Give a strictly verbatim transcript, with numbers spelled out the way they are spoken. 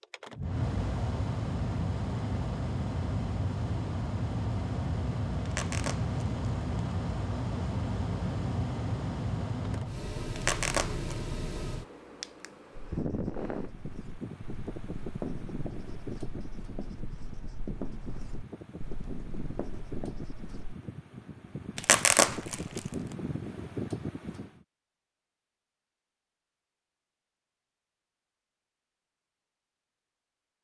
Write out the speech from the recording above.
(no speech)